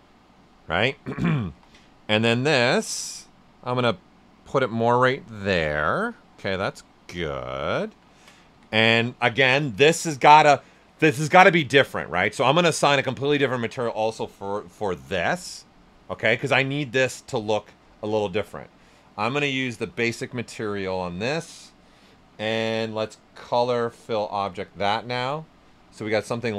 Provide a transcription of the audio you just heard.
right? And then this, I'm going to put it more right there. Okay, that's good. And again, this has got to be different, right? So I'm going to assign a completely different material also for this, okay? Because I need this to look a little different. I'm going to use the basic material on this, and let's color fill object that now. So we got something